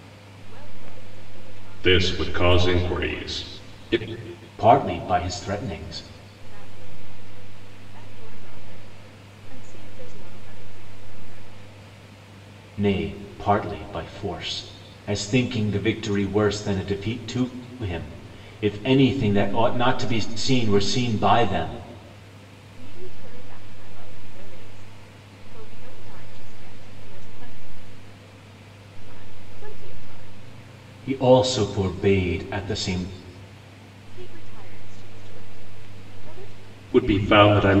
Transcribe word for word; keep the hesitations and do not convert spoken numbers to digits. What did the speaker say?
This would cause inquiries. It, partly by his threatenings. Nay, partly by force, as thinking the victory worse than a defeat to him, if anything that ought not to be seen were seen by them. He also forbade at the same would be found that I